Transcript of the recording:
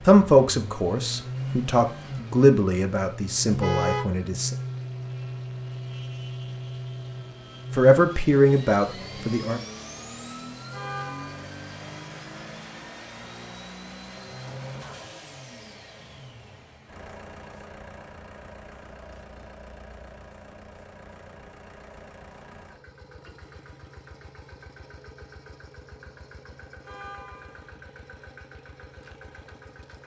Some folks, of course, who talk glibly about the simple life when it is forever peering about for the art.